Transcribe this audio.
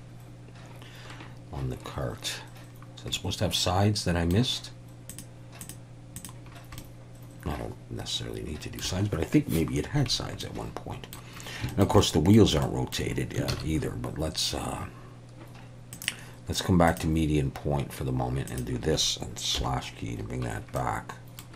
on the cart. Is it supposed to have sides that I missed? I don't necessarily need to do sides, but I think maybe it had sides at one point. And of course the wheels aren't rotated either, but let's come back to median point for the moment and do this and slash key to bring that back.